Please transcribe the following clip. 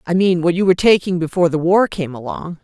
I mean, what you were taking before the war came along.